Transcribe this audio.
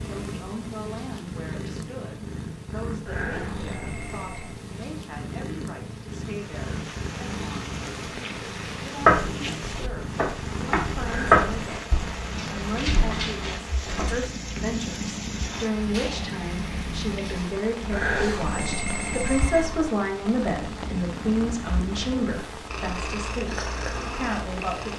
So we owned the land where it stood. Those that lived there thought they had every right to stay there and want to. They wanted to be disturbed, like farms in the day. And Marie Thatcher was her first adventures, during which time she had been very carefully watched. The princess was lying on the bed in the queen's own chamber, fast asleep, apparently about to